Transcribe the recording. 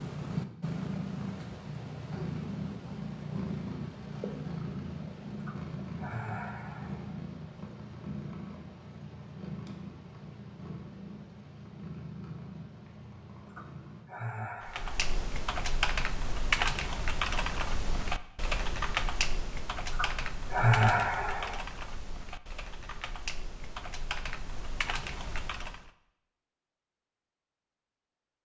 (no speech)